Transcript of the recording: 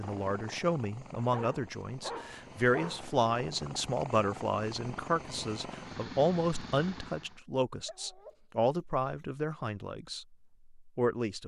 in the larder show me, among other joints, various flies and small butterflies and carcasses of almost untouched locusts, all deprived of their hind legs, or at least